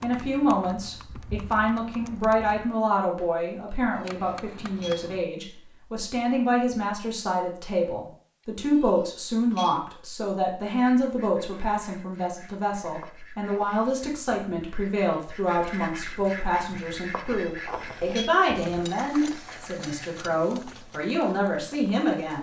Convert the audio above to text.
In a few moments, a fine-looking, bright-eyed mulatto boy, apparently about 15 years of age, was standing by his master's side at the table. The 2 boats soon locked, so that the hands of the boats were passing from vessel to vessel, and the wildest excitement prevailed throughout amongst both passengers and crew. "Say good-bye to him, then," said Mr. Crow, "for you'll never see him again."